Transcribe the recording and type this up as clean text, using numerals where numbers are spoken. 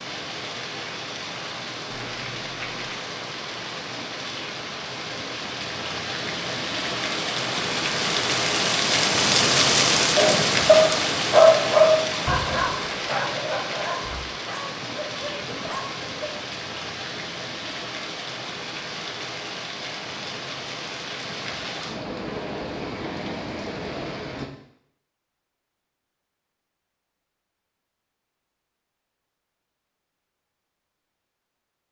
(no speech)